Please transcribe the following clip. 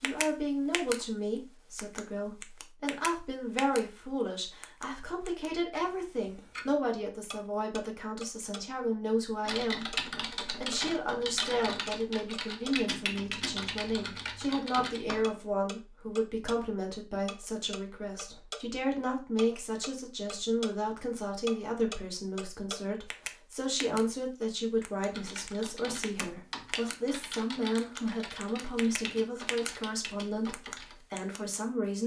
"You are being noble to me," said the girl. "And I've been very foolish. I've complicated everything. Nobody at the Savoy but the Countess de Santiago knows who I am. And she'll understand that it may be convenient for me to change my name." She had not the air of one who would be complimented by such a request. She dared not make such a suggestion without consulting the other person most concerned, so she answered that she would write Mrs. Smith or see her. Was this some man who had come upon Mr. Gilverthwaite's correspondent, and for some reason